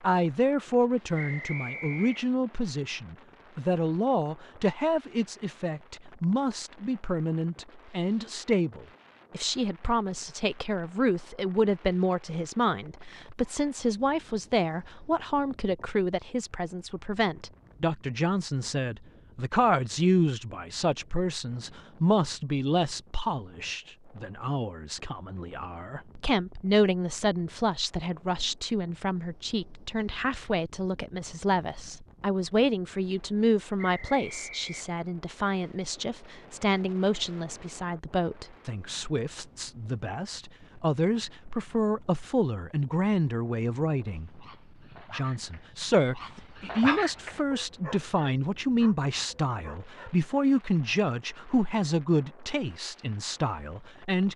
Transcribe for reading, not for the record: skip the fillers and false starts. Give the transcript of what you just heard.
I therefore return to my original position that a law, to have its effect, must be permanent and stable. If she had promised to take care of Ruth, it would have been more to his mind. But since his wife was there, what harm could accrue that his presence would prevent? Dr. Johnson said, "The cards used by such persons must be less polished than ours commonly are." Kemp, noting the sudden flush that had rushed to and from her cheek, turned halfway to look at Mrs. Levis. "I was waiting for you to move from my place," she said in defiant mischief, standing motionless beside the boat. "Think Swift's the best. Others prefer a fuller and grander way of writing." Johnson, "Sir, you must first define what you mean by style before you can judge who has a good taste in style, and